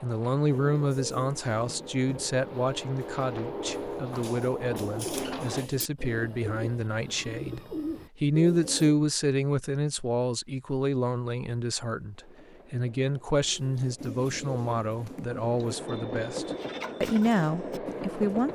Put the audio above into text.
In the lonely room of his aunt's house, Jude sat watching the cottage of the widow Edlin as it disappeared behind the nightshade. He knew that Sue was sitting within its walls equally lonely and disheartened, and again questioned his devotional motto that all was for the best. But if we want